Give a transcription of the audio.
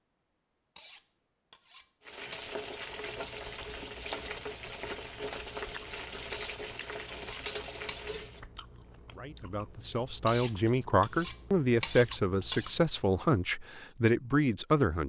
Right about the self-styled Jimmy Crocker? One of the effects of a successful hunch that it breeds other hunches.